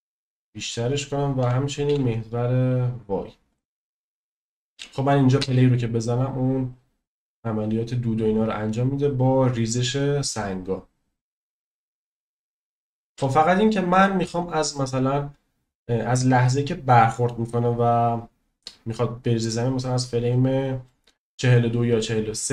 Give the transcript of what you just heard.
بیشترش کنم و همچنین محور وای. خب من اینجا پلی رو که بزنم اون عملیات دود و اینا رو انجام میده با ریزش سنگا. خب فقط این که من میخوام از مثلا از لحظه که برخورد میکنه و میخواد بریزه زمین، مثلا از فریم 42 یا 43